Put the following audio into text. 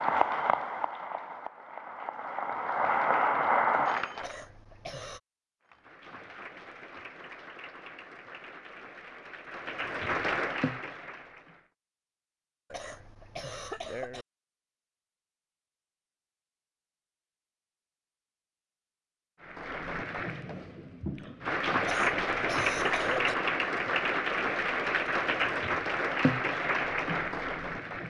There.